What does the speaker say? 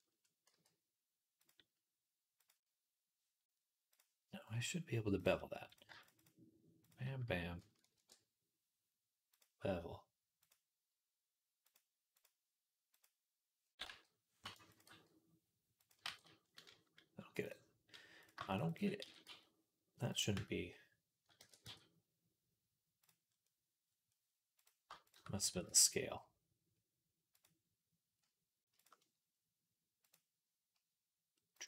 No, I should be able to bevel that. Bam, bam. Bevel. I don't get it. I don't get it. That shouldn't be. Must have been the scale.